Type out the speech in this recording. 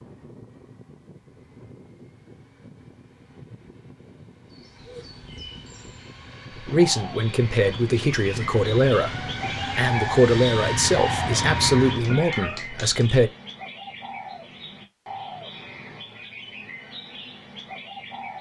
Recent when compared with the history of the Cordillera, and the Cordillera itself is absolutely modern as compared.